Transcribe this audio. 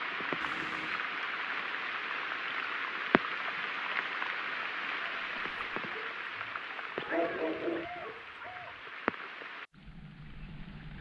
(no speech)